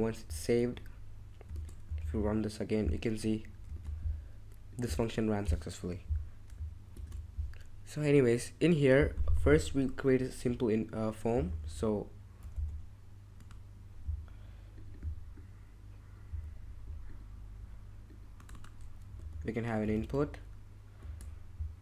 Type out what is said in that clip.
Once it's saved, if you run this again, you can see this function ran successfully. So anyways, in here first we'll create a simple form. So we can have an input,